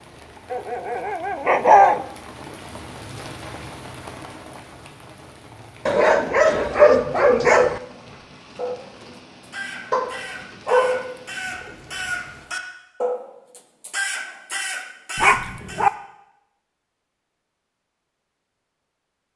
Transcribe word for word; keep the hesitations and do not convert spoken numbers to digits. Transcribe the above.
(no speech)